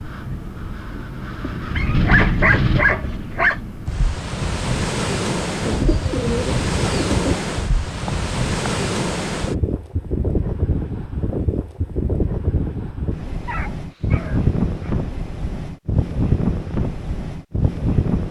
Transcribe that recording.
(no speech)